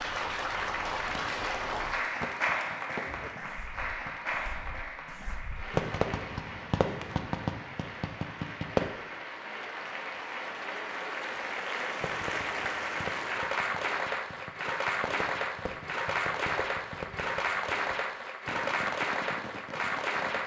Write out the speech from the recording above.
(no speech)